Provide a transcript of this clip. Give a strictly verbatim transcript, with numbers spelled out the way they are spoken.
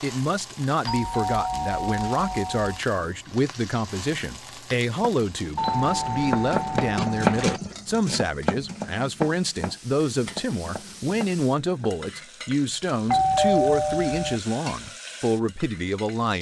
It must not be forgotten that when rockets are charged with the composition, a hollow tube must be left down their middle. Some savages, as for instance those of Timor, when in want of bullets, use stones two or three inches long. Full rapidity of a lion.